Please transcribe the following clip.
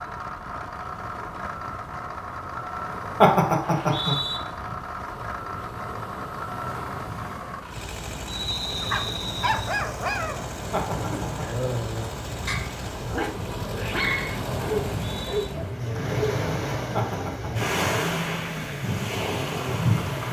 (no speech)